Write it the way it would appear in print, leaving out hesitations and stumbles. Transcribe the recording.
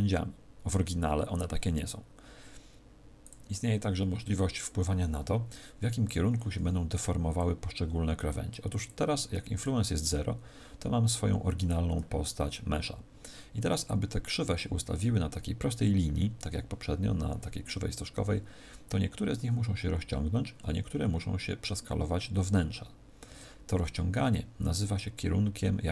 narzędziami. W oryginale one takie nie są. Istnieje także możliwość wpływania na to, w jakim kierunku się będą deformowały poszczególne krawędzie. Otóż teraz, jak influence jest 0, to mam swoją oryginalną postać mesha. I teraz, aby te krzywe się ustawiły na takiej prostej linii, tak jak poprzednio, na takiej krzywej stożkowej, to niektóre z nich muszą się rozciągnąć, a niektóre muszą się przeskalować do wnętrza. To rozciąganie nazywa się kierunkiem